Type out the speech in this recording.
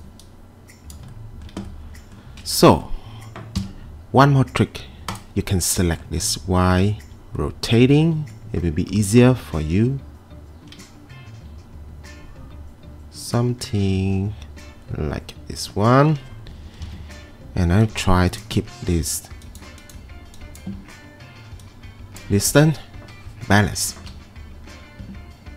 So one more trick, you can select this Y rotating. It will be easier for you. Something like this one, and I'll try to keep this distance balanced.